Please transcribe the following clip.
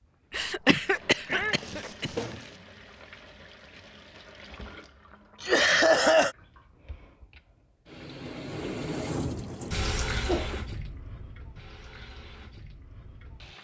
(no speech)